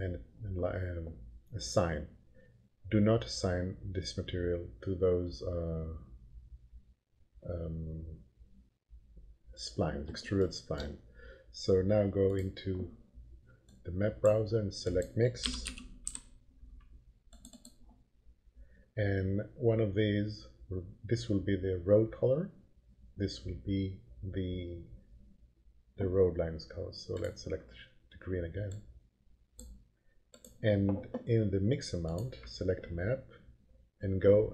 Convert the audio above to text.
a sign. Do not assign this material to those splines, extruded spline. So now go into the map browser and select mix, and one of these, this will be the road color, this will be the road lines color. So let's select the green again, and in the mix amount select map and go